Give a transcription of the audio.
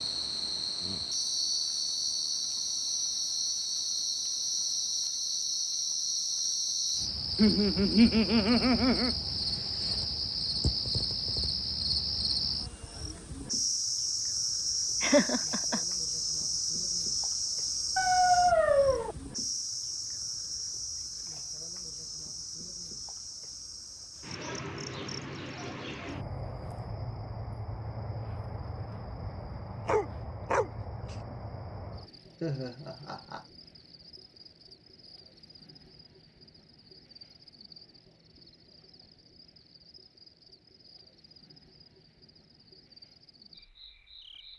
(no speech)